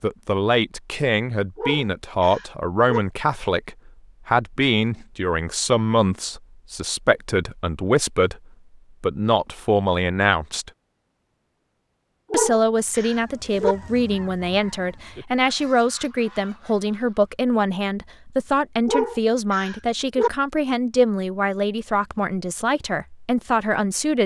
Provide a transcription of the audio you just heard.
that the late king had been at heart a Roman Catholic, had been, during some months, suspected and whispered, but not formally announced. Priscilla was sitting at the table reading when they entered, and as she rose to greet them, holding her book in one hand, the thought entered Theo's mind that she could comprehend dimly why Lady Throckmorton disliked her and thought her unsuited